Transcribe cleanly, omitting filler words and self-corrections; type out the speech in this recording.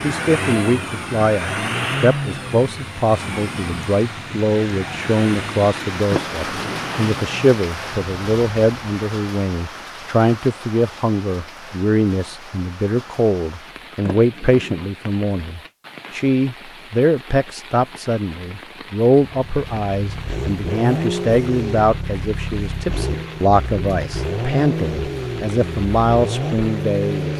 Too stiff and weak to fly at. Kept as close as possible to the bright glow which shone across the doorstep, and with a shiver put her little head under her wing, trying to forget hunger, weariness, and the bitter cold, and wait patiently for morning. There Peck stopped suddenly, rolled up her eyes, and began to stagger about as if she was tipsy, block of ice, panting, as if a mild spring day was